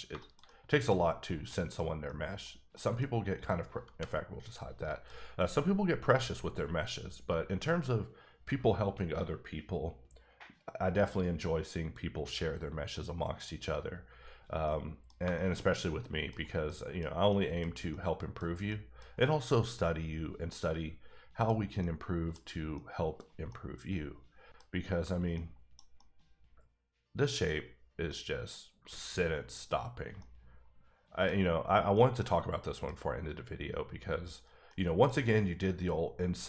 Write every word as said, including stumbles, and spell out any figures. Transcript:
it takes a lot to send someone their mesh. Some people get kind of, in fact, we'll just hide that. Uh, some people get precious with their meshes, but in terms of people helping other people, I definitely enjoy seeing people share their meshes amongst each other. Um, and, and especially with me, because, you know, I only aim to help improve you and also study you and study how we can improve to help improve you. Because, I mean, this shape is just sentence stopping. I, you know, I, I wanted to talk about this one before I ended the video because, you know, once again, you did the old inside